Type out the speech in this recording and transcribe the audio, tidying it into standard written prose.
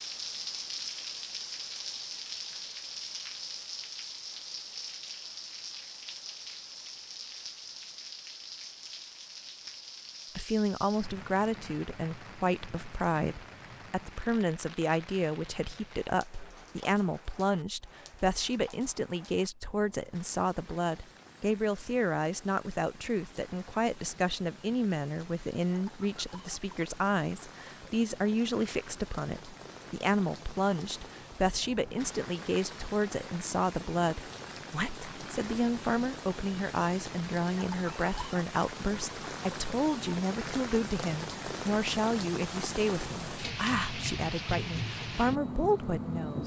A feeling almost of gratitude and quite of pride at the permanence of the idea which had heaped it up. The animal plunged. Bathsheba instantly gazed towards it and saw the blood. Gabriel theorized, not without truth, that in quiet discussion of any matter within reach of the speaker's eyes, these are usually fixed upon it. The animal plunged. Bathsheba instantly gazed towards it and saw the blood. "What?" said the young farmer, opening her eyes and drawing in her breath for an outburst. "I've told you never to allude to him, nor shall you if you stay with me. Ah!" she added, brightening, "Farmer Boldwood knows.